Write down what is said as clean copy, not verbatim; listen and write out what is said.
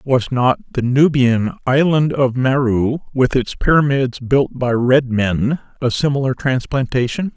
Was not the Nubian island of Meru, with its pyramids built by red men, a similar transplantation?